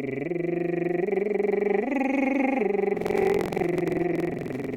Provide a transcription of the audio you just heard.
(no speech)